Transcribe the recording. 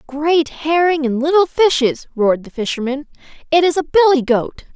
"Great herring and little fishes!" roared the fisherman. "It is a billy goat!"